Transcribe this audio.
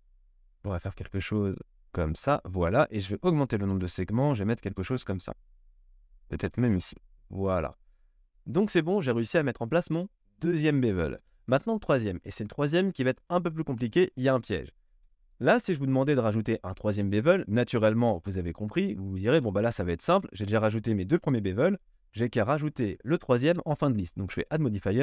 On va faire quelque chose comme ça, voilà, et je vais augmenter le nombre de segments, je vais mettre quelque chose comme ça. Peut-être même ici, voilà. Donc c'est bon, j'ai réussi à mettre en place mon deuxième bevel. Maintenant le troisième, et c'est le troisième qui va être un peu plus compliqué, il y a un piège. Là, si je vous demandais de rajouter un troisième bevel, naturellement, vous avez compris, vous vous direz, bon bah là ça va être simple, j'ai déjà rajouté mes deux premiers bevels, j'ai qu'à rajouter le troisième en fin de liste. Donc je fais Add Modifier,